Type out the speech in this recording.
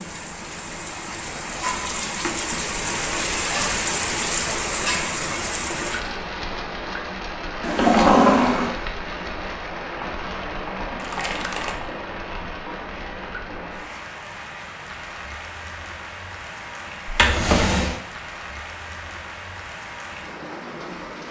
(no speech)